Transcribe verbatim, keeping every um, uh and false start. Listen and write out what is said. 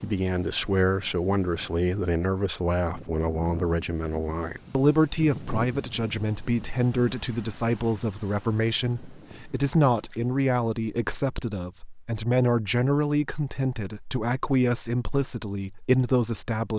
He began to swear so wondrously that a nervous laugh went along the regimental line. The liberty of private judgment be tendered to the disciples of the Reformation. It is not, in reality, accepted of, and men are generally contented to acquiesce implicitly in those established